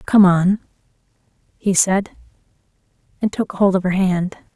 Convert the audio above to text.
"Come on," he said, and took hold of her hand.